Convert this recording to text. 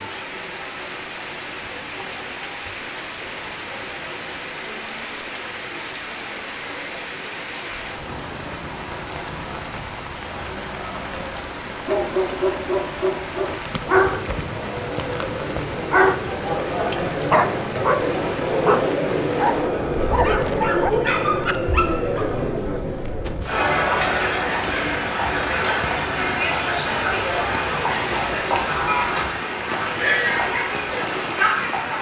(no speech)